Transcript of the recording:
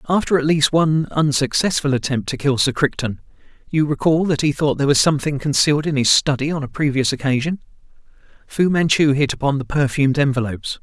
After at least one unsuccessful attempt to kill Sir Crichton, you recall that he thought there was something concealed in his study on a previous occasion? Fu Manchu hit upon the perfumed envelopes.